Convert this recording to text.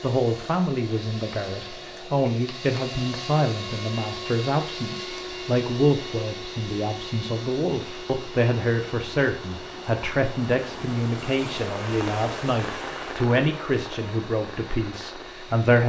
The whole family was in the garret, only it had been silent in the master's absence, like wolf whelps in the absence of the wolf. They had heard for certain had threatened excommunication only last night to any Christian who broke the peace, and there